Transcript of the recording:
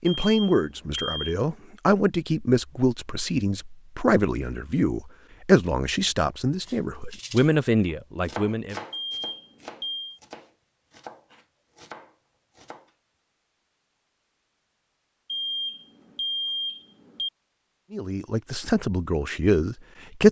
In plain words, Mr. Armadale, I want to keep Miss Gwilt's proceedings privately under view, as long as she stops in this neighborhood. Women of India, like women... Neely, like the sensible girl she is, gets